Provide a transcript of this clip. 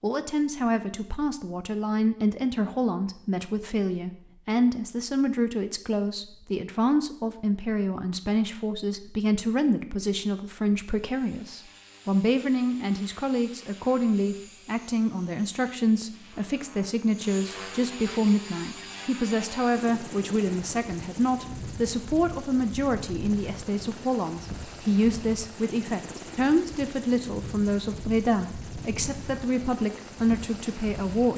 All attempts, however, to pass the water line and enter Holland met with failure, and as the summer drew to its close, the advance of Imperial and Spanish forces began to render the position of the French precarious. Van Beverningh and his colleagues accordingly, acting on their instructions, affixed their signatures just before midnight. He possessed, however, which Willem II had not, the support of a majority in the Estates of Holland. He used this with effect. Terms differed little from those of Breda, except that the Republic undertook to pay a war